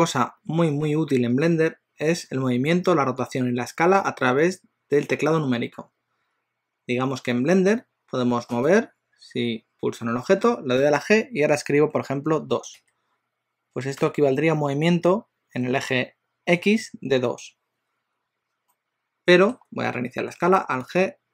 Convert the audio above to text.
cosa muy útil en Blender es el movimiento, la rotación y la escala a través del teclado numérico. Digamos que en Blender podemos mover, si pulso en el objeto, le doy a la G y ahora escribo, por ejemplo, 2. Pues esto equivaldría a un movimiento en el eje X de 2. Pero voy a reiniciar la escala al G